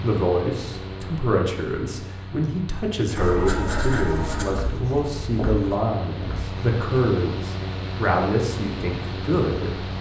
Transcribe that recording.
The voice, temperatures. When he touches her with his fingers, must almost see the lines, the curves. Roundness you think good.